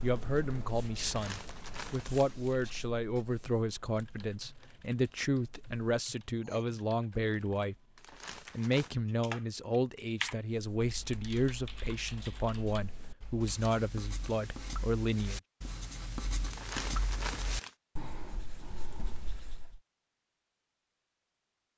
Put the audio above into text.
You have heard him call me son. With what words shall I overthrow his confidence in the truth and rectitude of his long buried wife, and make him know in his old age that he has wasted years of patience upon one who was not of his blood or lineage?